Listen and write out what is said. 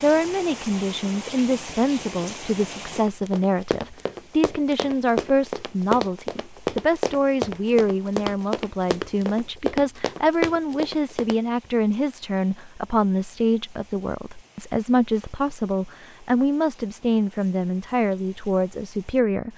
There are many conditions indispensable to the success of a narrative. These conditions are first, novelty. The best stories weary when they are multiplied too much, because everyone wishes to be an actor in his turn upon the stage of the world, as much as possible, and we must abstain from them entirely towards a superior.